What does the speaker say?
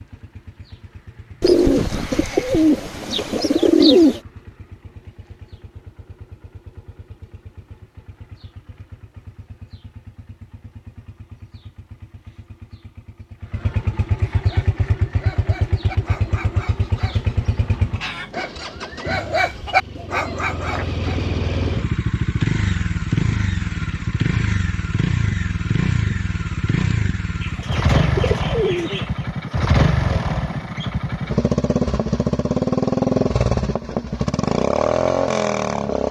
(no speech)